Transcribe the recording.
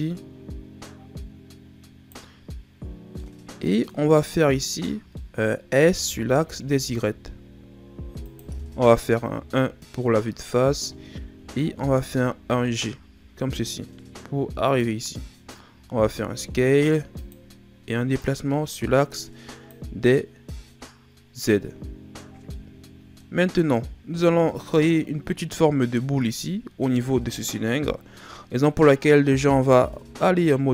Et on va faire ici S sur l'axe des Y. On va faire un 1 pour la vue de face. Et on va faire un G, comme ceci, pour arriver ici. On va faire un scale et un déplacement sur l'axe des Z. Maintenant, nous allons créer une petite forme de boule ici, au niveau de ce cylindre. Raison pour laquelle déjà on va aller en mode